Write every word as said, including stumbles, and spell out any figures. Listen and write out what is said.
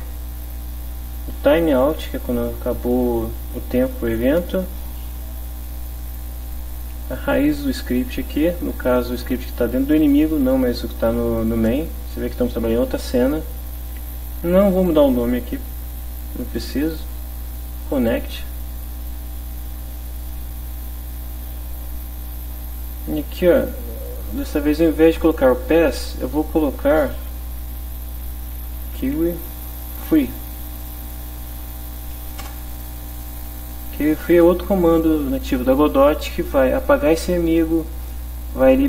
o timeout, que é quando acabou o tempo do evento, a raiz do script aqui, no caso o script que está dentro do inimigo, não mais o que está no, no main. Você vê que estamos trabalhando em outra cena. Não vou mudar o nome aqui, não preciso. Connect. E aqui, ó, dessa vez ao invés de colocar o pass, eu vou colocar kiwi free. Kiwi free é outro comando nativo da Godot que vai apagar esse inimigo, vai